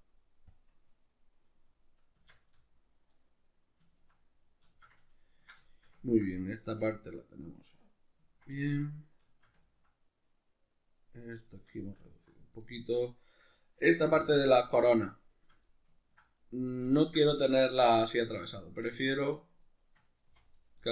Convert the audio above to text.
Muy bien, esta parte la tenemos bien. Esto aquí hemos reducido un poquito. Esta parte de la corona no quiero tenerla así atravesado, prefiero